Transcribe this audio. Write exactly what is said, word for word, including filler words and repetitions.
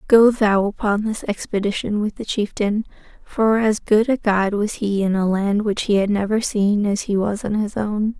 Go thou upon this expedition with the chieftain, for as good a guide was he in a land which he had never seen as he was on his own.